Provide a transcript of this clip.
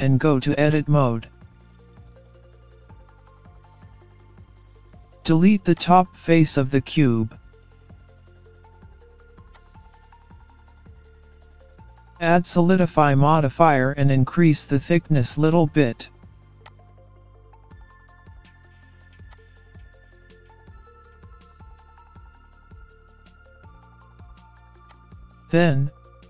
and go to edit mode. Delete the top face of the cube. Add solidify modifier and increase the thickness little bit. Then,